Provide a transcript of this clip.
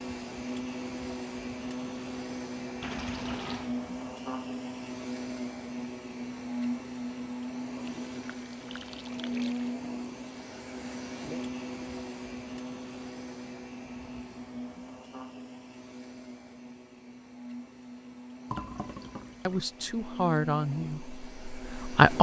I was too hard on you. I